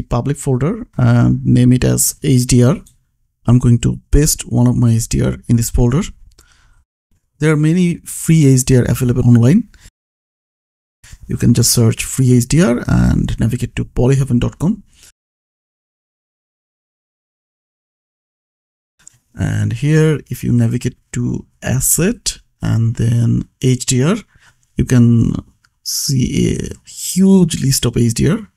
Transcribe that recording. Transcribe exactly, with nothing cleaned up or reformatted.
public folder, uh, name it as H D R. I'm going to paste one of my H D R in this folder. There are many free H D R available online. You can just search free H D R and navigate to polyheaven dot com. And here, if you navigate to asset and then H D R, you can see a huge list of H D R.